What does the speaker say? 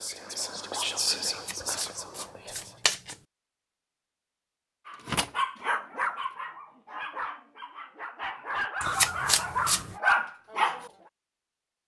(no speech)